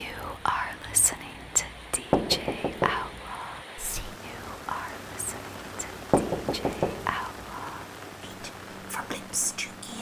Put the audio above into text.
You are listening to DJ Outlaw. You are listening to DJ Outlaw. 8 from lips to ears.